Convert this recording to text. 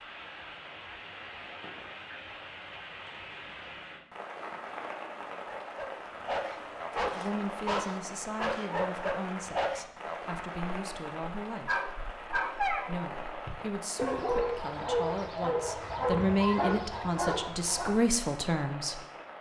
A woman feels in the society of both her own sex, after being used to it all her life. No, he would sooner quit Kellynch Hall at once than remain in it on such disgraceful terms.